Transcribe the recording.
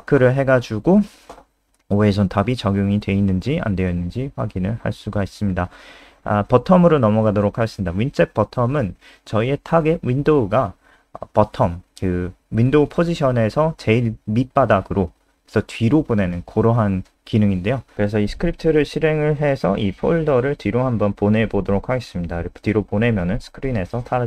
체크를 해가지고 오해선 답이 적용이 되어 있는지 안 되어 있는지 확인을 할 수가 있습니다. 버텀으로 넘어가도록 하겠습니다. 윈젯 버텀은 저희의 타겟 윈도우가 버텀, 그 윈도우 포지션에서 제일 밑바닥으로 그래서 뒤로 보내는 그러한 기능인데요. 그래서 이 스크립트를 실행을 해서 이 폴더를 뒤로 한번 보내보도록 하겠습니다. 뒤로 보내면은 스크린에서